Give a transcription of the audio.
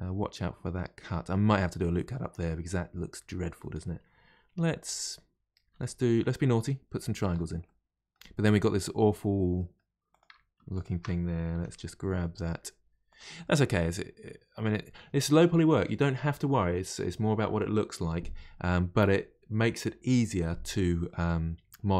Watch out for that cut. I might have to do a loop cut up there because that looks dreadful, doesn't it? Let's be naughty, put some triangles in. But then we've got this awful looking thing there. Let's just grab that. That's okay. It's low poly work. You don't have to worry. It's more about what it looks like, but it makes it easier to model.